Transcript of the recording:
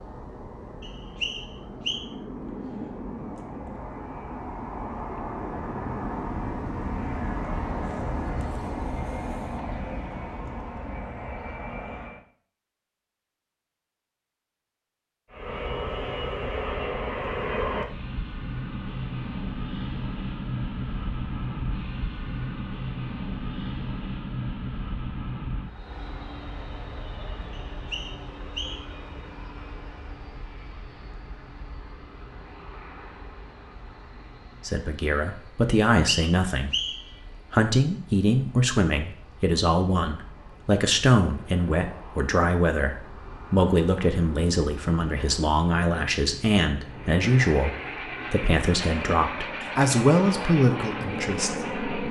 said Bagheera, but the eyes say nothing. Hunting, eating, or swimming, it is all one, like a stone in wet or dry weather. Mowgli looked at him lazily from under his long eyelashes, and, as usual, the panther's head dropped. As well as political interests,